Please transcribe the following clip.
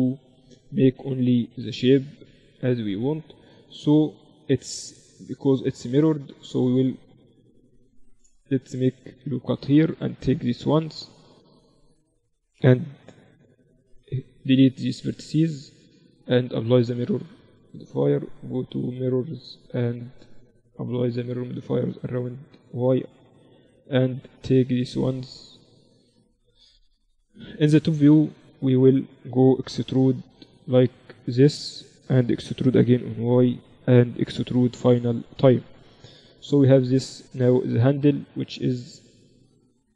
make only the shape as we want. So because it's mirrored, so let's make loop cut here and take these ones and delete these vertices and apply the mirror modifier. Go to mirrors and apply the mirror modifiers around Y and take these ones. In the top view we will go extrude like this and extrude again on Y and extrude final time. So we have this now, the handle, which is